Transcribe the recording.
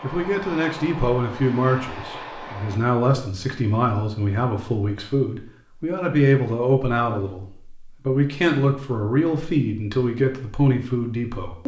If we get to the next depot in a few marches, it is now less than 60 miles and we have a full week's food, we ought to be able to open out a little. But we can't look for a real feed until we get to the pony food depot.